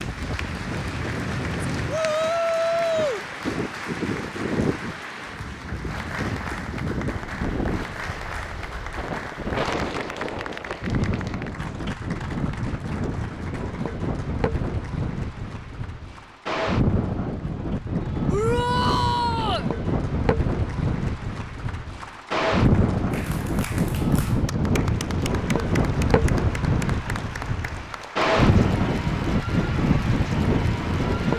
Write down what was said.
(no speech)